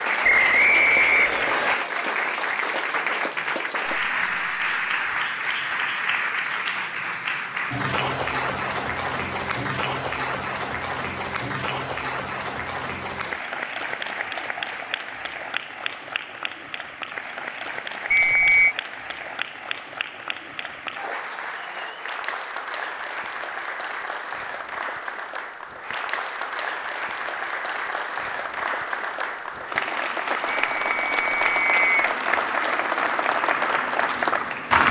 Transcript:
(no speech)